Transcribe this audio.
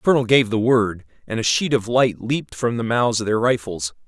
Colonel gave the word, and a sheet of light leaped from the mouths of their rifles.